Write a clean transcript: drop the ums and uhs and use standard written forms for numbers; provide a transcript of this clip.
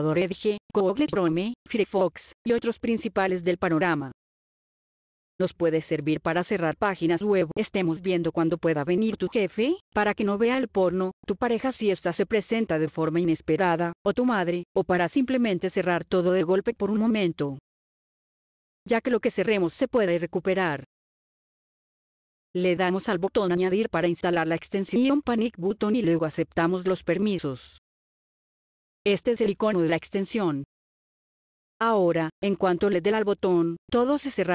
Edge, Google Chrome, Firefox y otros principales del panorama. Nos puede servir para cerrar páginas web. Estemos viendo cuándo pueda venir tu jefe, para que no vea el porno, tu pareja si ésta se presenta de forma inesperada, o tu madre, o para simplemente cerrar todo de golpe por un momento, ya que lo que cerremos se puede recuperar. Le damos al botón añadir para instalar la extensión Panic Button y luego aceptamos los permisos. Este es el icono de la extensión. Ahora, en cuanto le dé al botón, todo se cerrará.